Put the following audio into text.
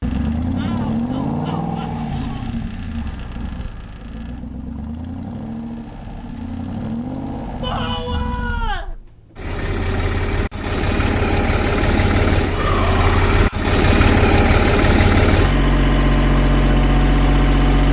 (no speech)